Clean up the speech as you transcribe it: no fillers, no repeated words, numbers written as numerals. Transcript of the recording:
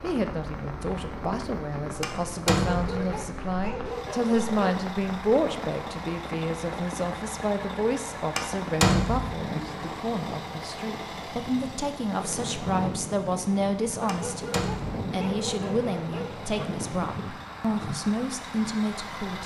He had not even thought of Butterwell as a possible fountain of supply, till his mind had been brought back to the affairs of his office by the voice of Sir Randall Buffle at the corner of the street. But in the taking of such bribes there was no dishonesty, and he should willingly take this bribe. One of his most intimate courtiers